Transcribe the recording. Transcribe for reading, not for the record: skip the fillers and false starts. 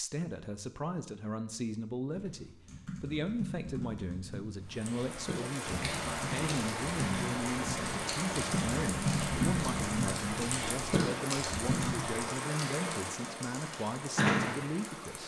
stared at her, surprised at her unseasonable levity. But the only effect of my doing so was a general exorbitant pain and grin during an instant of deepest merriment. One might have imagined they had just heard the most wonderful joke ever invented since man acquired the sense of the ludicrous.